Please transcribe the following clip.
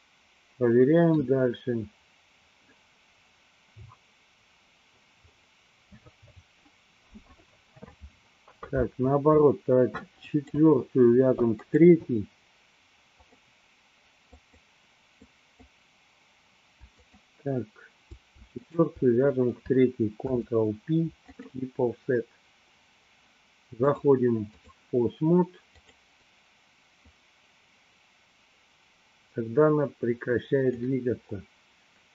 Проверяем дальше. Так, наоборот, четвертую вяжем к третьей. Так, четвертую вяжем к третьей, Ctrl-P и Offset. Заходим в Post Mode. Тогда она прекращает двигаться.